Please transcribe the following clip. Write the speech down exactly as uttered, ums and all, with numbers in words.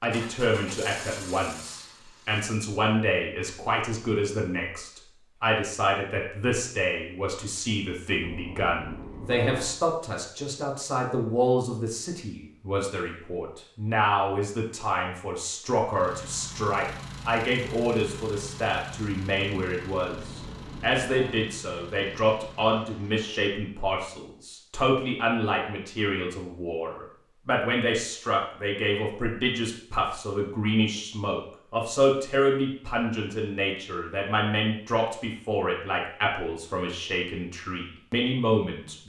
I determined to act at once, and since one day is quite as good as the next, I decided that this day was to see the thing begun. They have stopped us just outside the walls of the city, was the report. Now is the time for Strocker to strike. I gave orders for the staff to remain where it was. As they did so, they dropped odd, misshapen parcels, totally unlike materials of war. But when they struck, they gave off prodigious puffs of a greenish smoke, of so terribly pungent in nature that my men dropped before it like apples from a shaken tree. Many moments